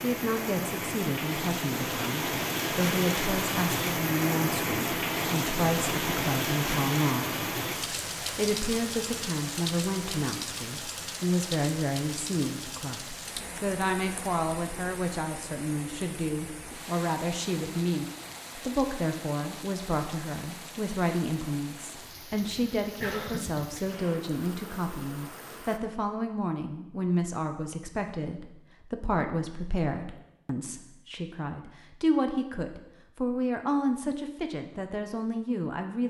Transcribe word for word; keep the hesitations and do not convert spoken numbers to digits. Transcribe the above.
He had not yet succeeded in touching the tongue, though he had twice asked for him in Wall Street, and twice at the club in Pall Mall. It appeared that the Count never went to Mount Street, and was very rarely seen at the club. So that I may quarrel with her, which I certainly should do, or rather she with me. The book, therefore, was brought to her, with writing implements, and she dedicated herself so diligently to copying, that the following morning, when Miss Arbe was expected, the part was prepared. She cried, "Do what he could, for we are all in such a fidget that there's only you I really